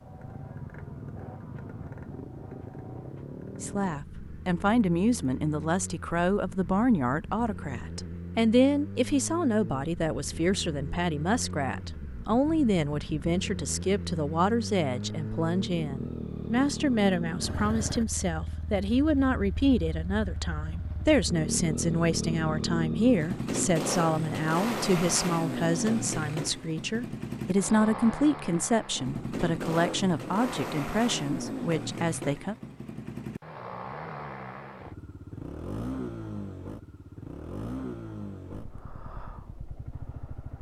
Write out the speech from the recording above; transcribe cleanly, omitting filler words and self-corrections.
Laugh and find amusement in the lusty crow of the barnyard autocrat. And then, if he saw nobody that was fiercer than Paddy Muskrat, only then would he venture to skip to the water's edge and plunge in. Master Meadow Mouse promised himself that he would not repeat it another time. "There's no sense in wasting our time here," said Solomon Owl to his small cousin, Simon Screecher. "It is not a complete conception, but a collection of object impressions which, as they come..."